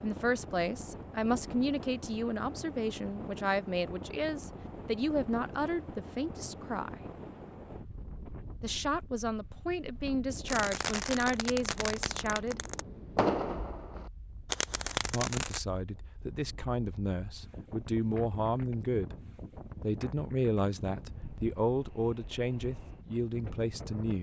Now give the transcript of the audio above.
In the first place, I must communicate to you an observation which I have made, which is, that you have not uttered the faintest cry." The shot was on the point of being discharged when Thénardier's voice shouted: The department decided that this kind of nurse would do more harm than good. They did not realize that the old order changeth, yielding place to new.